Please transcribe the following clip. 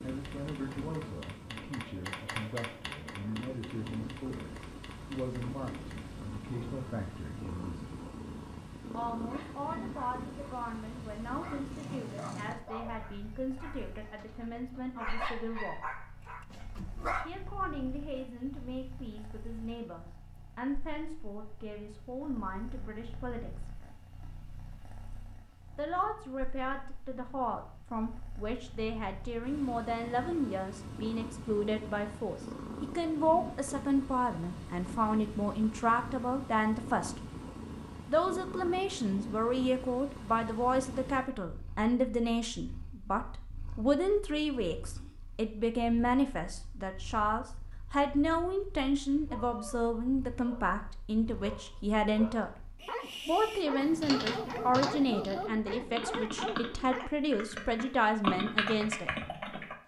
Senator was a teacher, a conductor, and an editor in the school. He was a marketing and occasional factor in music. Almost all the parts of the government were now constituted as they had been constituted at the commencement of the Civil War. He accordingly hastened to make peace with his neighbors, and thenceforth gave his whole mind to British politics. The Lords repaired to the hall, from which they had during more than 11 years been excluded by force. He convoked a second Parliament, and found it more intractable than the first. Those acclamations were re-echoed by the voice of the capital and of the nation, but within 3 weeks it became manifest that Charles had no intention of observing the compact into which he had entered. Both the events in which it originated and the effects which it had produced prejudiced men against it.